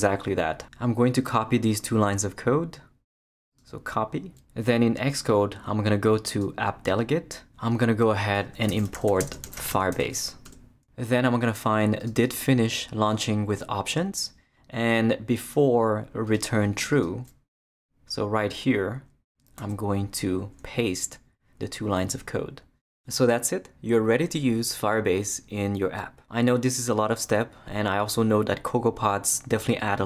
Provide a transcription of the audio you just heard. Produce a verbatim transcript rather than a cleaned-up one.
exactly that. I'm going to copy these two lines of code. So copy. Then in Xcode, I'm going to go to app delegate. I'm going to go ahead and import Firebase. Then I'm going to find did finish launching with options, and before return true. So right here, I'm going to paste the two lines of code. So that's it. You're ready to use Firebase in your app. I know this is a lot of step, and I also know that CocoaPods definitely add a